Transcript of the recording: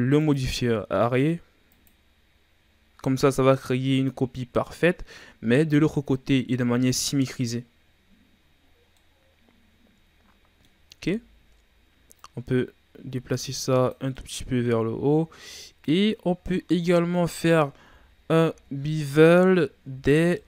le modifier array. Comme ça va créer une copie parfaite, mais de l'autre côté et de manière symétrisée. Ok. On peut déplacer ça un tout petit peu vers le haut. Et on peut également faire un bevel des